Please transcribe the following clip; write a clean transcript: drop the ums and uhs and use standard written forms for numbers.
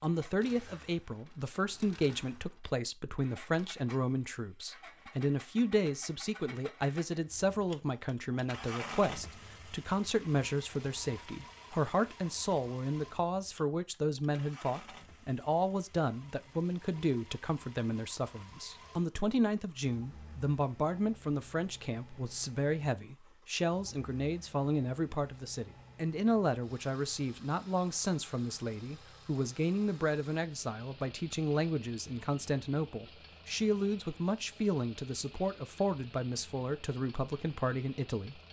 On the 30th of April, the first engagement took place between the French and Roman troops, and in a few days subsequently I visited several of my countrymen at their request, to concert measures for their safety. Her heart and soul were in the cause for which those men had fought, and all was done that woman could do to comfort them in their sufferings. On the 29th of June, the bombardment from the French camp was very heavy, shells and grenades falling in every part of the city. And in a letter which I received not long since from this lady, who was gaining the bread of an exile by teaching languages in Constantinople, she alludes with much feeling to the support afforded by Miss Fuller to the Republican party in Italy.